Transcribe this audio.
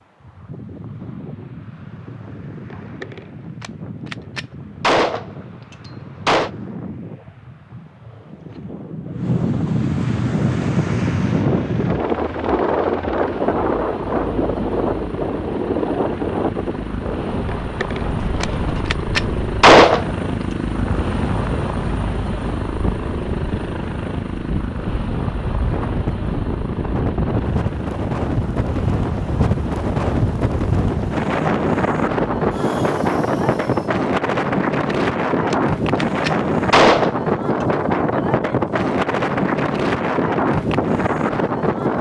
(no speech)